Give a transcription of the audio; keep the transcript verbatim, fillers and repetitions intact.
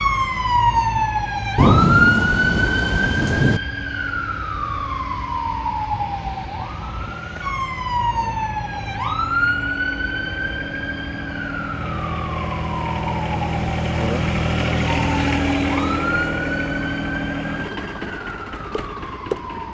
(no speech)